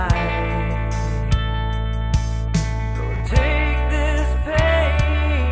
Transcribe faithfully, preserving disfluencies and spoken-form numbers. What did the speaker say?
(no speech)